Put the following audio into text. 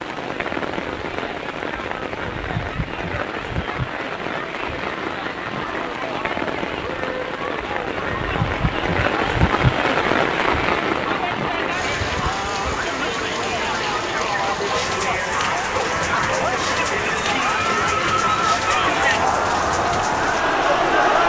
(no speech)